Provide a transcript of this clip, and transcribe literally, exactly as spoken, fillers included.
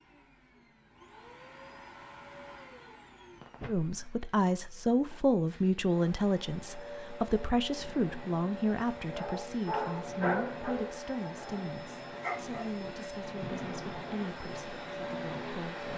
Rooms with eyes so full of mutual intelligence, of the precious fruit long hereafter to proceed from this new, quite external stimulus. "Certainly not discuss your business with any person," said the girl coldly.